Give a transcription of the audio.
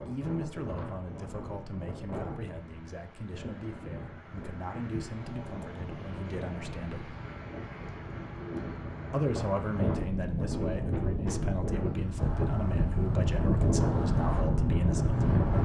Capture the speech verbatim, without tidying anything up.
Even Mister Lowe found it difficult to make him comprehend the exact condition of the affair, and could not induce him to be comforted when he did understand it. Others, however, maintained that in this way a grievous penalty would be inflicted on a man who, by general consent, was now held to be innocent.